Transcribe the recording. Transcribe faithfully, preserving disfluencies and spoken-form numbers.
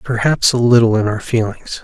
perhaps a little in our feelings.